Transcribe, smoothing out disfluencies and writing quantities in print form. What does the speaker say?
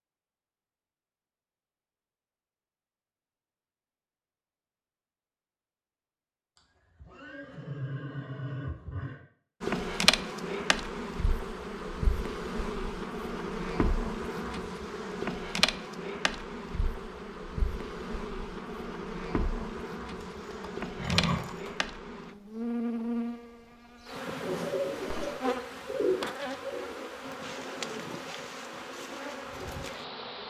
(no speech)